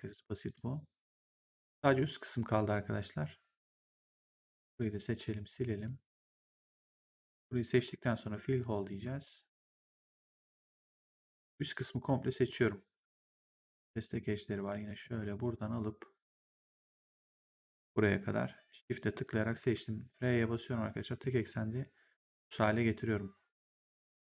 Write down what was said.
bekleriz. Basit bu. Sadece üst kısım kaldı arkadaşlar. Burayı da seçelim, silelim. Burayı seçtikten sonra fill hole diyeceğiz. Üst kısmı komple seçiyorum. Destek eşleri var. Yine şöyle buradan alıp buraya kadar shift'e tıklayarak seçtim. R'ye basıyorum arkadaşlar. Tek eksende bu hale getiriyorum.